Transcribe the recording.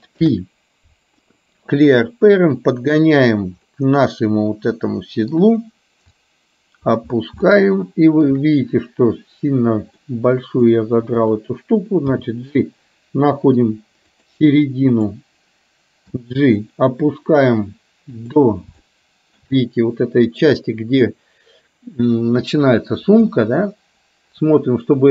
И clear parent подгоняем к нашему вот этому седлу, опускаем, и вы видите, что сильно большую я задрал эту штуку. Значит, G находим середину, G опускаем до, видите, вот этой части, где начинается сумка, да, смотрим, чтобы